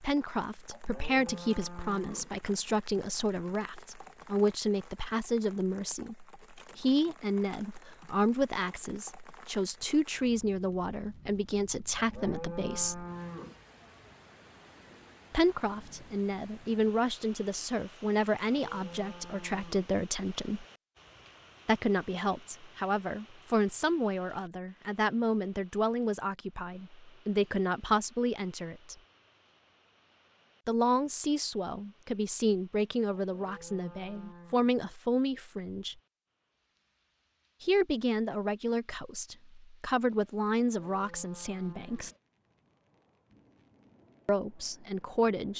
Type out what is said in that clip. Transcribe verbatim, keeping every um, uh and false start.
Pencroft prepared to keep his promise by constructing a sort of raft on which to make the passage of the Mersey. He and Ned, armed with axes, chose two trees near the water and began to attack them at the base. Pencroft and Ned even rushed into the surf whenever any object attracted their attention. That could not be helped, however, for in some way or other, at that moment their dwelling was occupied, and they could not possibly enter it. The long sea swell could be seen breaking over the rocks in the bay, forming a foamy fringe. Here began the irregular coast, covered with lines of rocks and sandbanks. Ropes and cordage